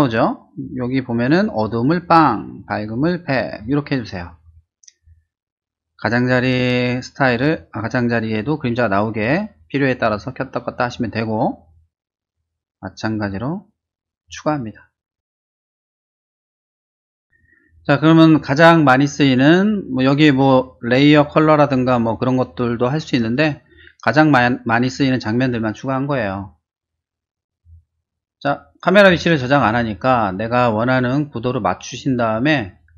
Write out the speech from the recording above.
나오죠? 여기 보면은 어두움을 빵, 밝음을 배 이렇게 해주세요. 가장자리 스타일을 가장자리에도 그림자가 나오게 필요에 따라서 켰다 껐다 하시면 되고, 마찬가지로 추가합니다. 자, 그러면 가장 많이 쓰이는 여기 레이어 컬러라든가 그런 것들도 할 수 있는데 가장 많이 쓰이는 장면들만 추가한 거예요. 자, 카메라 위치를 저장 안 하니까 내가 원하는 구도로 맞추신 다음에